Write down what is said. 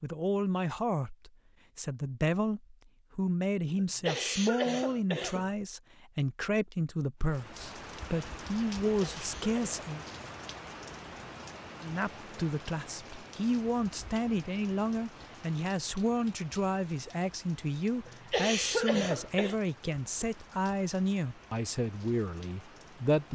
with all my heart, said the devil, who made himself small in a trice and crept into the purse. But he was scarcely up to the clasp. He won't stand it any longer, and he has sworn to drive his axe into you as soon as ever he can set eyes on you, I said wearily, that